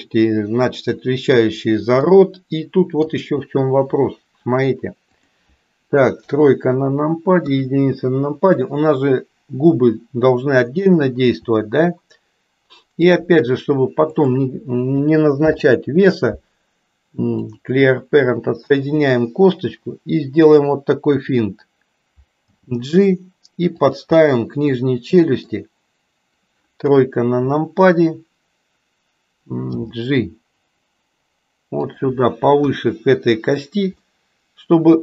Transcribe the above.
значит, отвечающий за род. И тут вот еще в чем вопрос. Смотрите. Так, тройка на нампаде, единица на нампаде. У нас же губы должны отдельно действовать, да? И опять же, чтобы потом не назначать веса, Clear Parent, отсоединяем косточку и сделаем вот такой финт. G и подставим к нижней челюсти. Тройка на нампаде. G. Вот сюда повыше к этой кости, чтобы